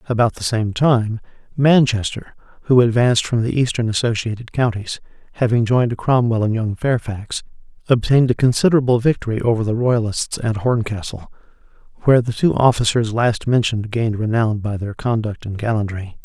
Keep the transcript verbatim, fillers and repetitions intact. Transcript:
About the same time, Manchester, who advanced from the eastern associated counties, having joined Cromwell and young Fairfax, obtained a considerable victory over the Royalists at Horncastle, where the two officers last mentioned gained renown by their conduct and gallantry.